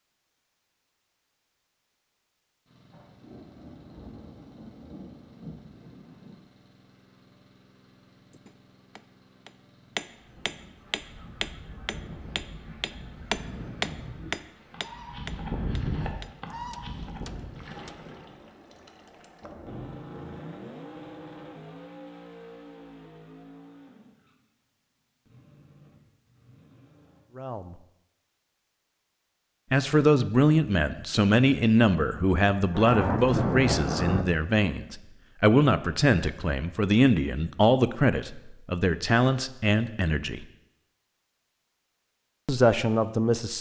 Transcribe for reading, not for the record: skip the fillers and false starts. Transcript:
Realm. As for those brilliant men, so many in number, who have the blood of both races in their veins, I will not pretend to claim for the Indian all the credit of their talents and energy. Possession of the Mississippi